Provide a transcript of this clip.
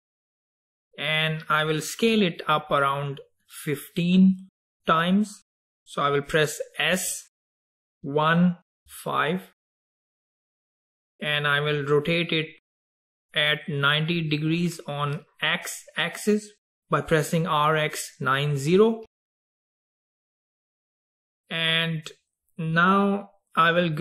and I will scale it up around 15 times. So I will press S1, 5, and I will rotate it at 90 degrees on X axis by pressing RX90. And now I will